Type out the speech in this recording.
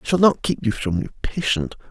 It shall not keep you from your patient